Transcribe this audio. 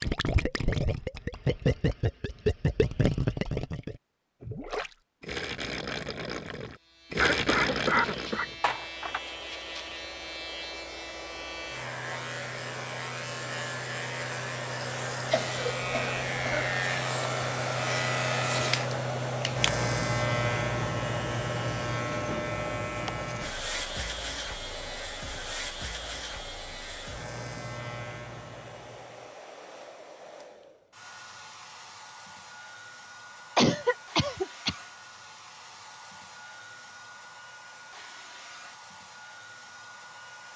(no speech)